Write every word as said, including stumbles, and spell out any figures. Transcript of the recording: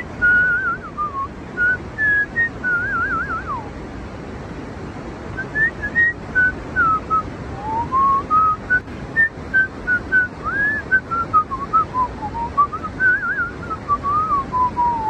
(no speech)